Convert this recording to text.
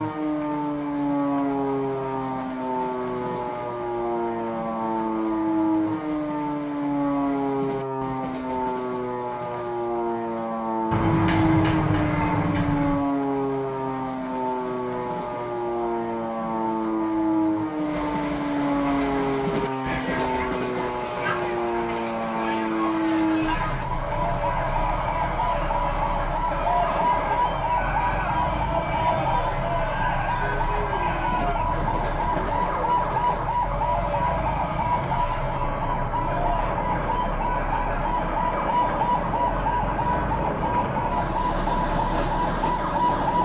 (no speech)